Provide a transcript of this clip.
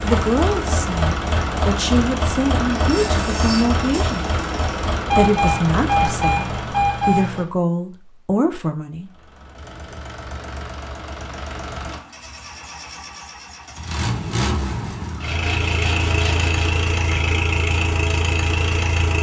The girls said that she would say I'm beautiful for no reason, that it was not for sale, either for gold or for money.